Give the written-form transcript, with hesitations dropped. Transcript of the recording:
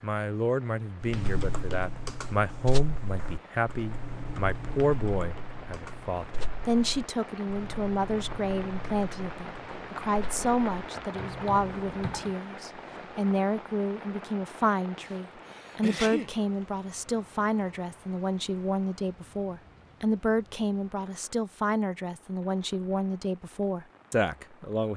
My lord might have been here but for that. My home might be happy. My poor boy had a father. Then she took it and went to her mother's grave and planted it there, and cried so much that it was watered with her tears. And there it grew and became a fine tree. And the bird came and brought a still finer dress than the one she had worn the day before. And the bird came and brought a still finer dress than the one she had worn the day before. Zach, along with